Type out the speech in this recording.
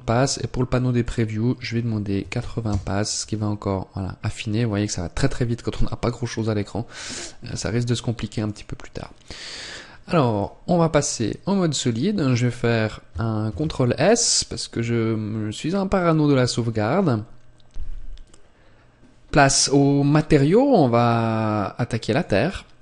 passes. Et pour le panneau des previews, je vais demander 80 passes, ce qui va encore affiner. Vous voyez que ça va très très vite quand on n'a pas grand chose à l'écran. Ça risque de se compliquer un petit peu plus tard. Alors, on va passer en mode solide. Je vais faire un CTRL S parce que je suis un parano de la sauvegarde. Place aux matériaux, on va attaquer la terre.